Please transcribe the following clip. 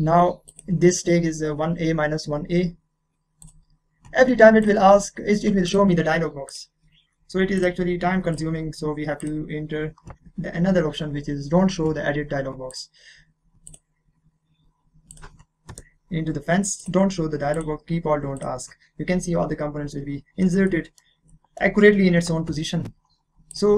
Now this tag is 1a minus 1a. Every time it will ask, it will show me the dialog box. So it is actually time consuming, so we have to enter another option, which is don't show the edit dialog box. Into the fence, don't show the dialog box, keep all, don't ask. You can see all the components will be inserted accurately in its own position. So